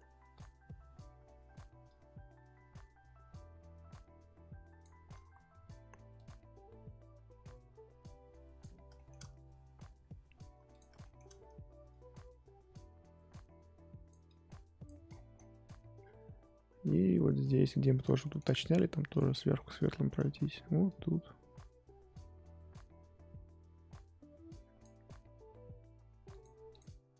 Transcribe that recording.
И вот здесь, где мы тоже тут уточняли, там тоже сверху светлым пройтись. Вот тут.